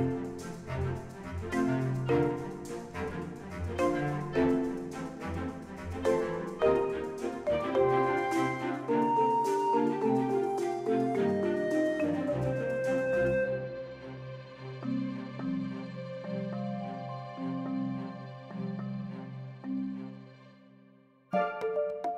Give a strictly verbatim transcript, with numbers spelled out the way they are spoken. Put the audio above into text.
(no speech)